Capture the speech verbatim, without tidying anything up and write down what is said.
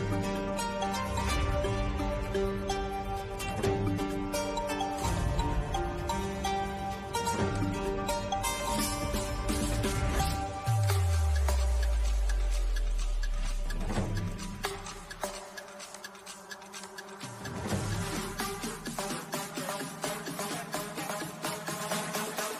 (no speech)